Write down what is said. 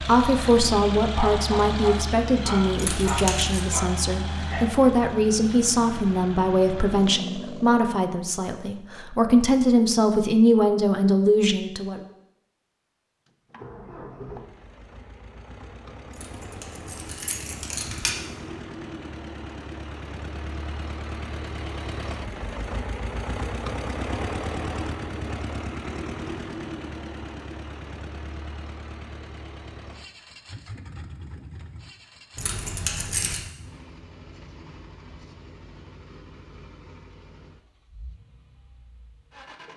Authy foresaw what parts might be expected to meet with the objection of the censor, and for that reason he softened them by way of prevention, modified them slightly, or contented himself with innuendo and allusion to what